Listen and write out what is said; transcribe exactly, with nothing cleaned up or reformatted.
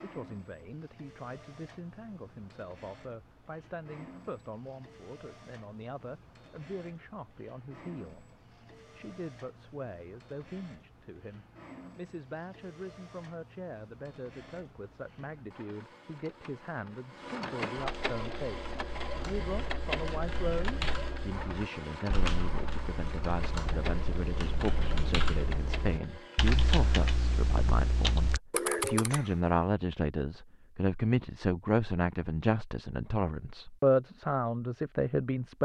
It was in vain that he tried to disentangle himself of her by standing first on one foot and then on the other, and veering sharply on his heel. She did but sway as though hinged to him. Missus Batch had risen from her chair the better to cope with such magnitude. He dipped his hand and sprinkled the upturned cake. Dewdrops on a white rose? The Inquisition is never illegal to prevent a violent and offensive religious book from circulating in Spain. You would talk us, replied Mindful Monk. Do you imagine that our legislators could have committed so gross an act of injustice and intolerance? Words sound as if they had been spoken